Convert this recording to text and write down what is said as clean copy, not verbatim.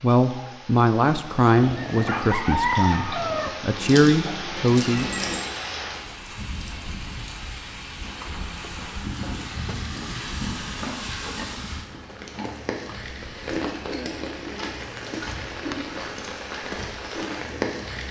Well, my last crime was a Christmas crime. A cheery, cozy,